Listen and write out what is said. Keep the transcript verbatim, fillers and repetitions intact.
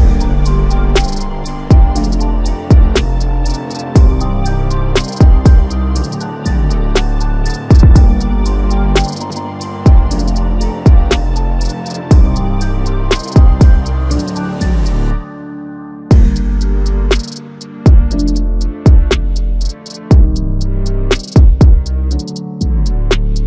(no speech)